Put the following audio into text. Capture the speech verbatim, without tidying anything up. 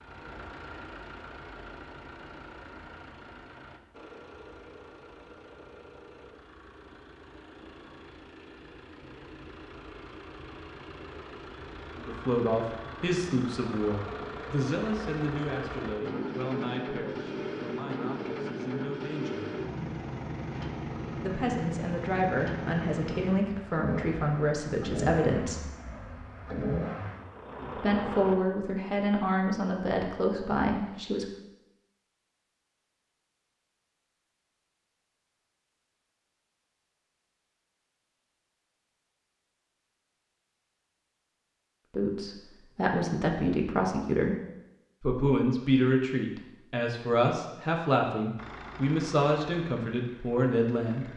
Float off his sloops of war. The zealous and the new astrolabe well nigh perish, for my Nautilus is in no danger. The peasants and the driver unhesitatingly confirm Trifon Borisovich's evidence. Bent forward with her head and arms on the bed close by, she was Boots. That was the deputy prosecutor. Papuans beat a retreat. As for us, half laughing, we massaged and comforted poor Ned Land.